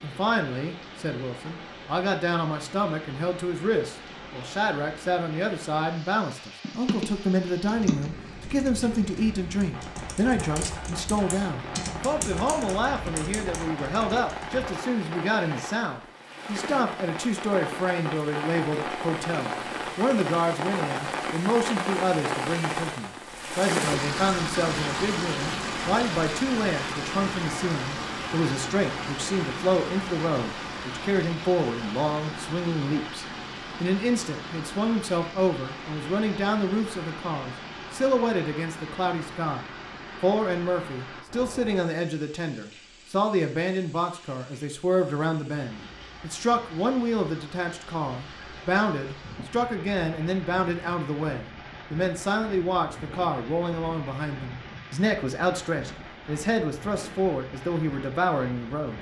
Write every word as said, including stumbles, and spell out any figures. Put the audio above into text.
And finally, said Wilson, I got down on my stomach and held to his wrist, while Shadrach sat on the other side and balanced us. Uncle took them into the dining room to give them something to eat and drink. Then I dressed and stole down. Folks at home will laugh when they hear that we were held up just as soon as we got in the South. We stopped at a two-story frame building labeled Hotel. One of the guards went in and motioned to the others to bring him company. Presently, they found themselves in a big room, lighted by two lamps which hung from the ceiling. There was a string which seemed to flow into the road, which carried him forward in long, swinging leaps. In an instant, he had swung himself over and was running down the roofs of the cars, silhouetted against the cloudy sky. Fuller and Murphy, still sitting on the edge of the tender, saw the abandoned boxcar as they swerved around the bend. It struck one wheel of the detached car, bounded, struck again, and then bounded out of the way. The men silently watched the car rolling along behind him. His neck was outstretched, and his head was thrust forward as though he were devouring the road.